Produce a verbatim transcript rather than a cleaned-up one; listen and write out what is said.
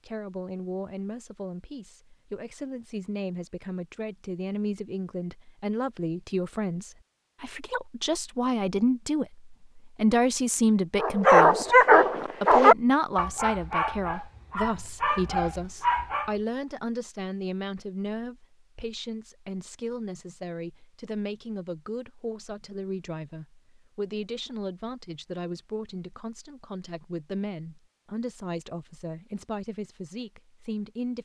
terrible in war and merciful in peace, your Excellency's name has become a dread to the enemies of England and lovely to your friends." I forget just why I didn't do it, and Darcy seemed a bit confused, a point not lost sight of by Carol. "Thus," he tells us, "I learned to understand the amount of nerve, patience, and skill necessary to the making of a good horse artillery driver, with the additional advantage that I was brought into constant contact with the men." Undersized officer, in spite of his physique, seemed indifferent